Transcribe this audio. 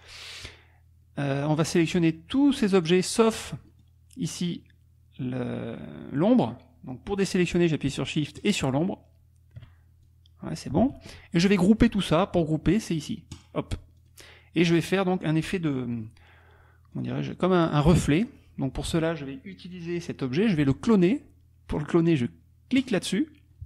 On va sélectionner tous ces objets sauf ici l'ombre. Donc pour désélectionner, j'appuie sur Shift et sur l'ombre. Ouais, c'est bon. Et je vais grouper tout ça. Pour grouper, c'est ici. Hop. Et je vais faire donc un effet de, comment dirais-je, comme un reflet. Donc pour cela, je vais utiliser cet objet, je vais le cloner. Pour le cloner, je clique là-dessus.